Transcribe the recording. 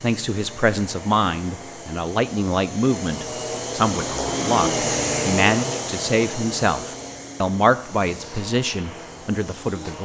Thanks to his presence of mind and a lightning-like movement, some would call luck, he managed to save himself, while marked by its position under the foot of the